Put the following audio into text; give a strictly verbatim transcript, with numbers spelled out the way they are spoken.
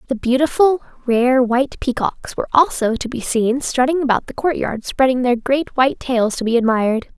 The beautiful, rare white peacocks were also to be seen strutting about the courtyard, spreading their great white tails to be admired.